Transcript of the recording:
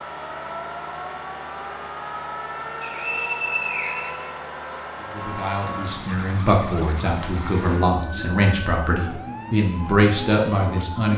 The beguiled Easterner and buckboards out to a good for lots and ranch property, feeling braced up by this